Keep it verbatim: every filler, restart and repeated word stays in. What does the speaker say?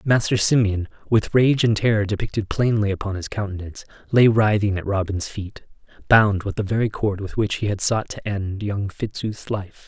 Master Simeon, with rage and terror depicted plainly upon his countenance, lay writhing at Robin's feet, bound with the very cord with which he had sought to end young Fitzooth's life.